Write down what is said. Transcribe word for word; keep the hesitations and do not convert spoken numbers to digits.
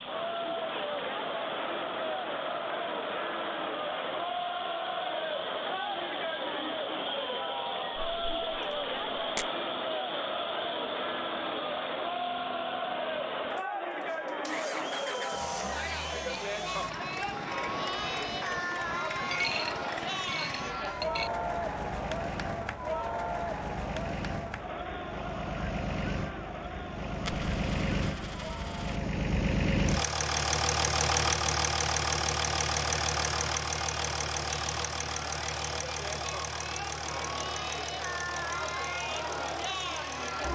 (no speech)